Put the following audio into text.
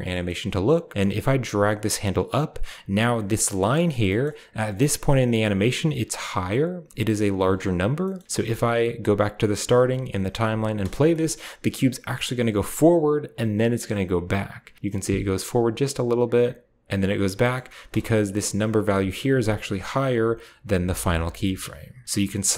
animation to look. And if I drag this handle up, now this line here, at this point in the animation, it's higher. It is a larger number. So if I go back to the starting in the timeline and play this, the cube's actually going to go forward and then it's going to go back. You can see it goes forward just a little bit and then it goes back because this number value here is actually higher than the final keyframe. So you can